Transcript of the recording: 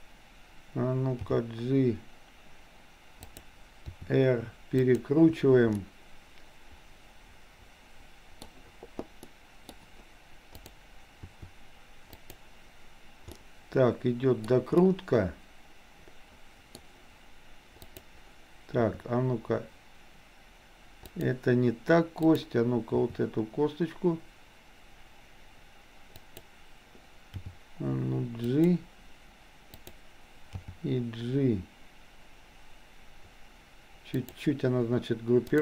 А ну-ка, G, R перекручиваем. Так, идет докрутка. Так, а ну-ка, это не та кость, а ну-ка вот эту косточку. Ну, G и G. Чуть-чуть она, значит, группируется.